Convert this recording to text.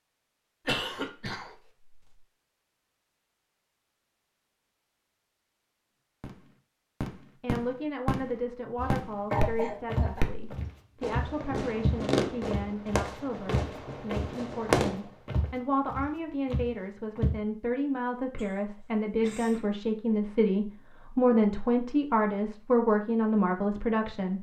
And looking at one of the distant waterfalls very steadfastly. The actual preparations began in October 1914, and while the army of the invaders was within 30 miles of Paris and the big guns were shaking the city, more than 20 artists were working on the marvelous production.